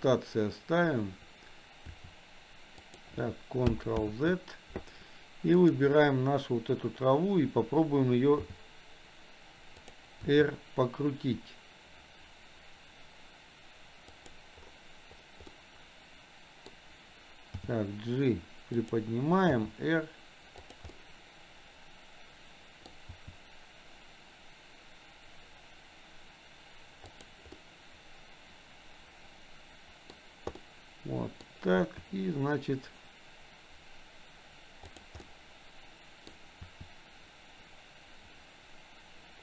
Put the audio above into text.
аннотации оставим. Так, Ctrl-Z. И выбираем нашу вот эту траву и попробуем ее R покрутить. Так, G приподнимаем, R. Вот так. И значит